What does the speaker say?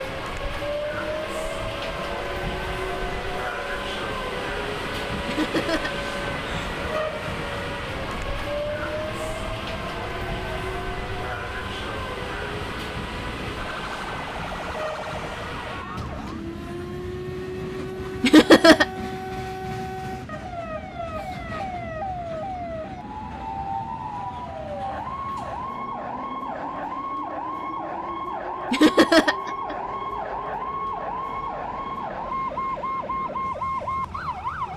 (no speech)